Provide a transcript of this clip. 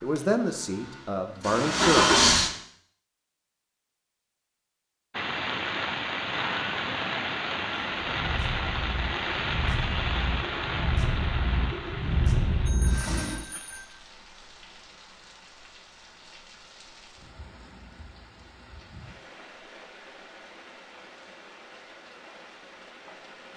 It was then the seat of Barney Church.